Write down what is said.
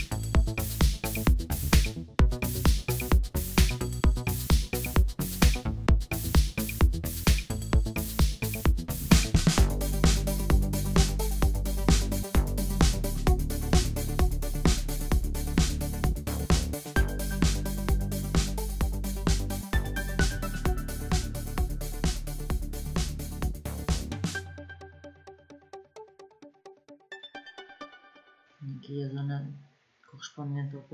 Aqui a zona correspondente ao